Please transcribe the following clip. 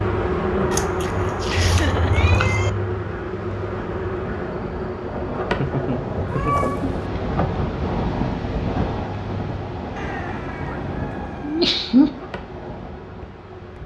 (no speech)